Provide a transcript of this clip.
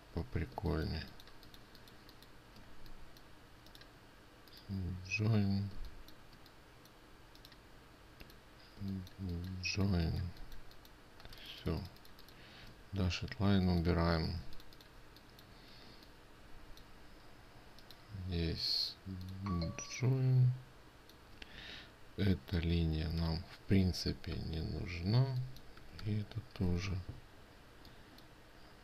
поприкольнее. Join. Все. Dashed line убираем. Есть join. Эта линия нам в принципе не нужна. И это тоже